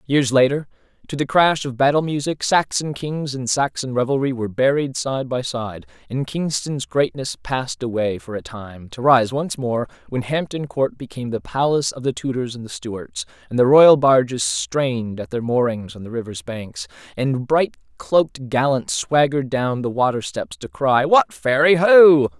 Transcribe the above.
Years later, to the crash of battle music, Saxon kings and Saxon revelry were buried side by side, and Kingston's greatness passed away for a time, to rise once more when Hampton Court became the palace of the Tudors and the Stuarts, and the royal barges strained at their moorings on the river's banks, and bright-cloaked gallants swaggered down the water steps to cry, "What, ferry, ho!